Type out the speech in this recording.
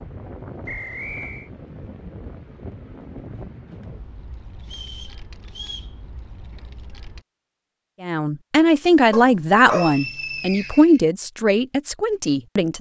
Down. And I think I'd like that one. And you pointed straight at Squinty.